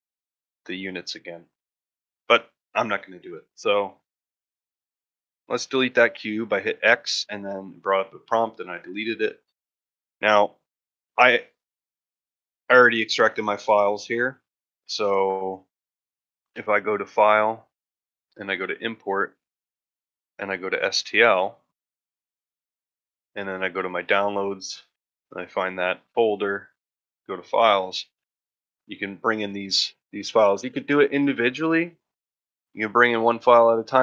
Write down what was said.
the units again. But I'm not going to do it. So let's delete that cube. I hit X and then brought up a prompt and I deleted it. Now, I already extracted my files here. So if I go to File and I go to Import and I go to STL and then I go to my downloads and I find that folder, go to Files, you can bring in these files. You could do it individually. You can bring in one file at a time.